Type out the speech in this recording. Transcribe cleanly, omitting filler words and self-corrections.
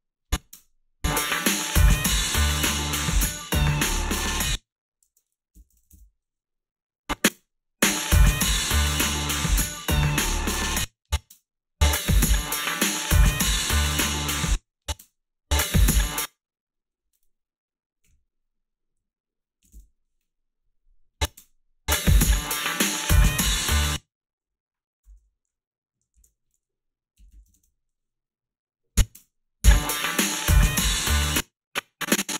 (no speech)